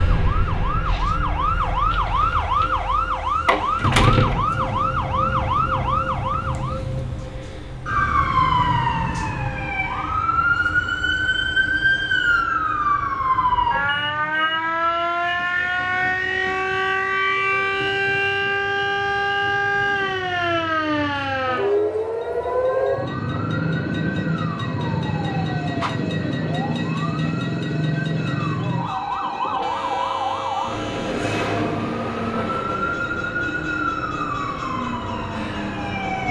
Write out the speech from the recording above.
(no speech)